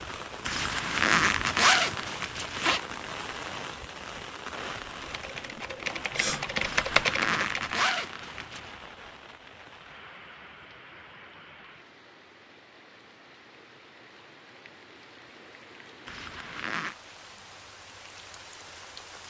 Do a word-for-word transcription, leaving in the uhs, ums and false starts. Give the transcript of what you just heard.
(no speech)